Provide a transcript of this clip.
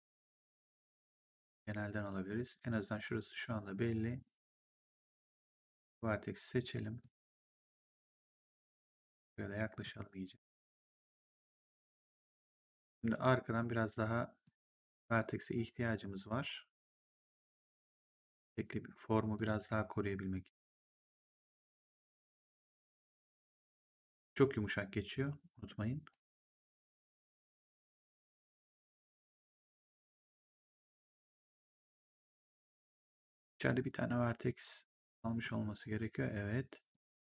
Genelden alabiliriz. En azından şurası şu anda belli. Vertex'i seçelim. Böyle yaklaşalım iyice. Şimdi arkadan biraz daha Vertex'e ihtiyacımız var. Şekli, formu biraz daha koruyabilmek için. Çok yumuşak geçiyor. Unutmayın. İçeride bir tane vertex almış olması gerekiyor. Evet.